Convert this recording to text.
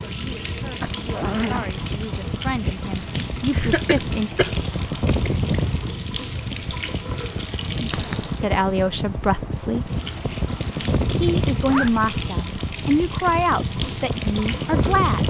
Sorry to lose a friend in him. You persist in... said Alyosha breathlessly. He is going to Moscow, and you cry out that you are glad.